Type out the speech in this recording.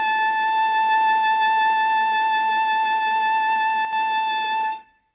(no speech)